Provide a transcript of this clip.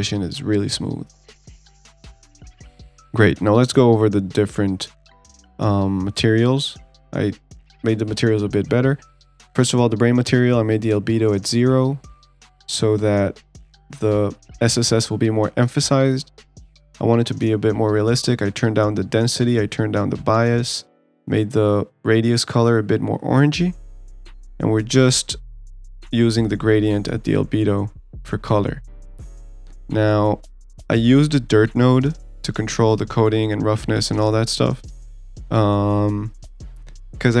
is really smooth. Great. Now let's go over the different materials. I made the materials a bit better. First of all, the brain material, I made the albedo at 0 so that the SSS will be more emphasized. I want it to be a bit more realistic. I turned down the density, I turned down the bias, made the radius color a bit more orangey, and we're just using the gradient at the albedo for color. Now, I used a dirt node to control the coding and roughness and all that stuff, because